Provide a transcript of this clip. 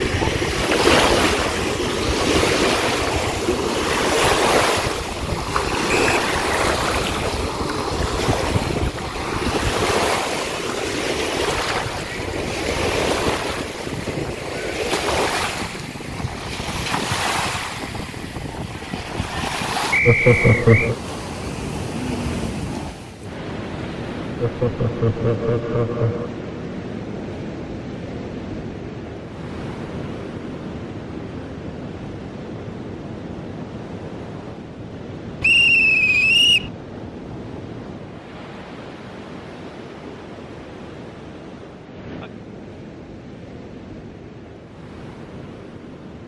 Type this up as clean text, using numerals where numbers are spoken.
(no speech)